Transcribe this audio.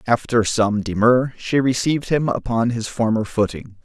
After some demur, she received him upon his former footing.